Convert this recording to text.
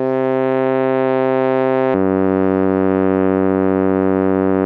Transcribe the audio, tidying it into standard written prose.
(no speech)